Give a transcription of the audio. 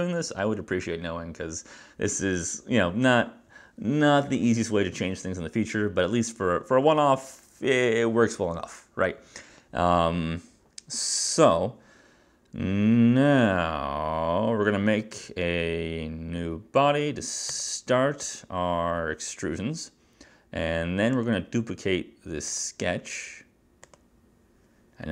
this, I would appreciate knowing, because this is, you know, not the easiest way to change things in the future, but at least for a one-off, it works well enough, right? So now we're gonna make a new body to start our extrusions, and then we're gonna duplicate this sketch.